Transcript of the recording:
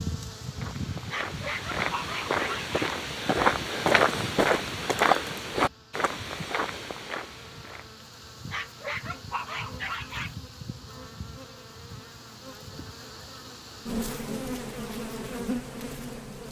(no speech)